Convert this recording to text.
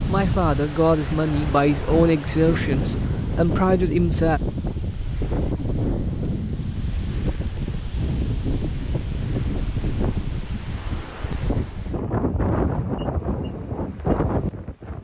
My father got his money by his own exertions and prided himself